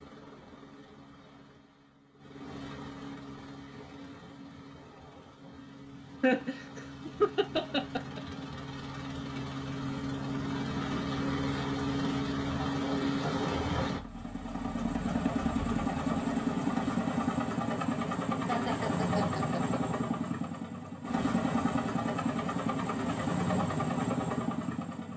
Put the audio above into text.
(no speech)